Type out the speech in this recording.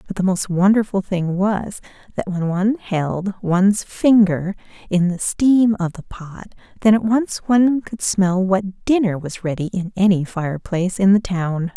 But the most wonderful thing was that when one held one's finger in the steam of the pot, then at once one could smell what dinner was ready in any fireplace in the town.